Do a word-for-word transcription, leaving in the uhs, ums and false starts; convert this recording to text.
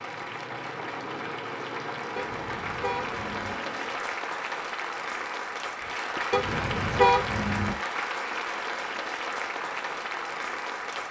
(no speech)